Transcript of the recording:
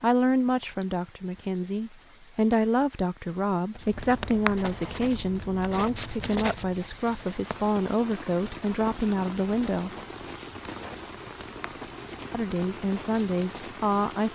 I learned much from Dr. Mackenzie, and I love Dr. Rob, excepting on those occasions when I long to pick him up by the scruff of his fallen overcoat and drop him out of the window. Saturdays and Sundays, I